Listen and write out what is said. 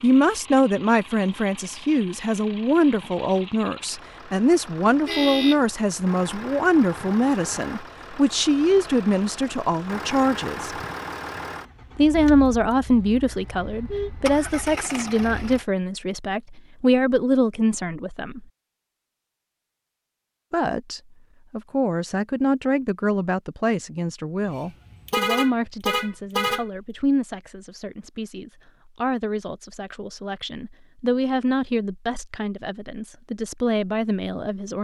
You must know that my friend Frances Hughes has a wonderful old nurse, and this wonderful old nurse has the most wonderful medicine, which she used to administer to all her charges. These animals are often beautifully colored, but as the sexes do not differ in this respect, we are but little concerned with them. But, of course, I could not drag the girl about the place against her will. The well-marked differences in color between the sexes of certain species are the results of sexual selection, though we have not here the best kind of evidence, the display by the male of his